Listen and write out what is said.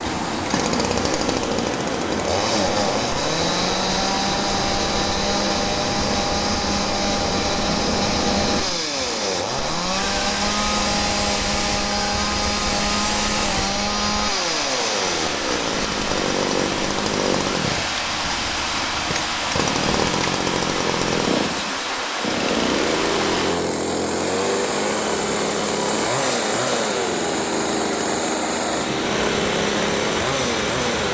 (no speech)